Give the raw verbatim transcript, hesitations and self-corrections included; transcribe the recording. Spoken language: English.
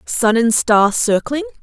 Sun and star circling?